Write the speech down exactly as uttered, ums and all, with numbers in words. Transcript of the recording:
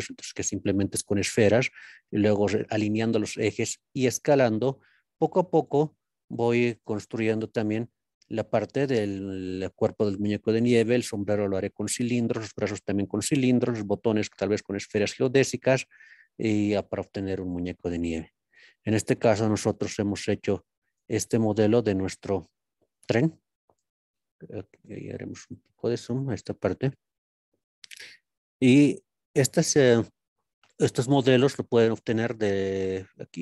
que simplemente es con esferas, y luego alineando los ejes y escalando, poco a poco voy construyendo también la parte del cuerpo del muñeco de nieve. El sombrero lo haré con cilindros, los brazos también con cilindros, los botones tal vez con esferas geodésicas, y para obtener un muñeco de nieve. En este caso nosotros hemos hecho este modelo de nuestro tren. Ahí haremos un poco de zoom a esta parte. Y estas, eh, estos modelos lo pueden obtener de aquí.